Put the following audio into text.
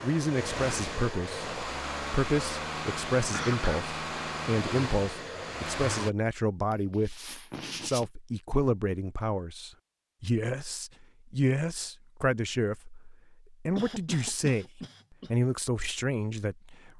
Reason expresses purpose. Purpose expresses impulse. And impulse expresses a natural body with self-equilibrating powers. Yes, yes, cried the sheriff. And what did you say? And he looked so strange that